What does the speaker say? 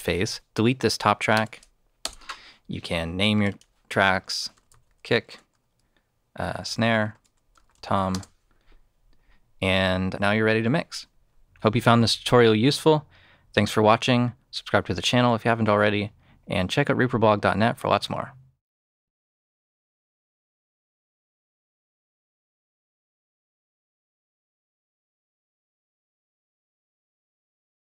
phase. Delete this top track. You can name your tracks, kick, snare, tom, and now you're ready to mix. Hope you found this tutorial useful. Thanks for watching. Subscribe to the channel if you haven't already, and check out reaperblog.net for lots more.